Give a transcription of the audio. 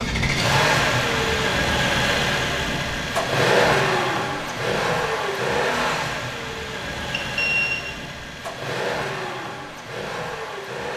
(no speech)